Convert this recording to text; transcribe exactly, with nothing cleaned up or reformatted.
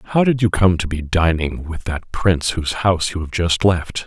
How did you come to be dining with that prince whose house you have just left?